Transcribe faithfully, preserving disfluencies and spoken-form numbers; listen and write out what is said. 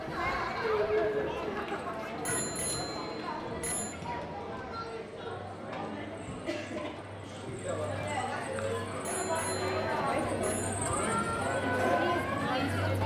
(no speech)